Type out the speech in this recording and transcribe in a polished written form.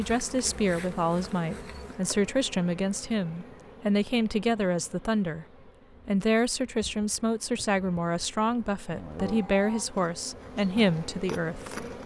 He dressed his spear with all his might, and Sir Tristram against him, and they came together as the thunder. And there Sir Tristram smote Sir Sagramore a strong buffet, that he bare his horse, and him to the earth.